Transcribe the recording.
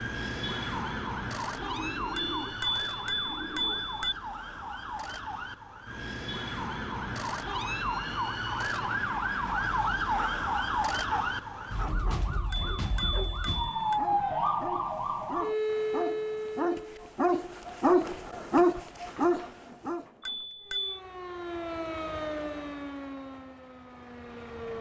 (no speech)